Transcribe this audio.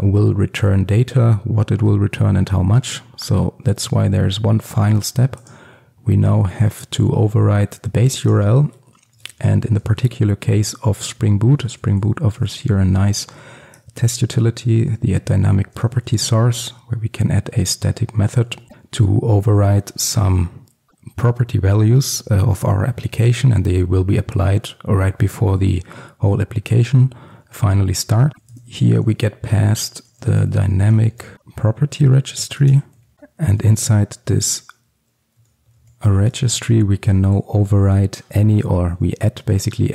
will return data, what it will return and how much. So that's why there's one final step. We now have to override the base URL. And in the particular case of Spring Boot offers here a nice test utility, the dynamic property source, where we can add a static method to override some property values of our application, and they will be applied right before the whole application finally starts. Here we get past the dynamic property registry, and inside this registry we can now override any, or we add basically